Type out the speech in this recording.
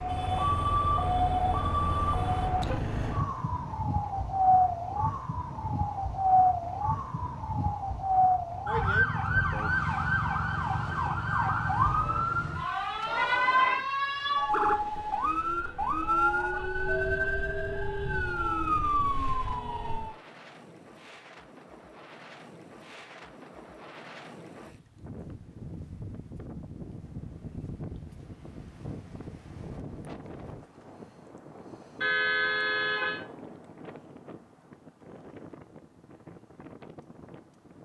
(no speech)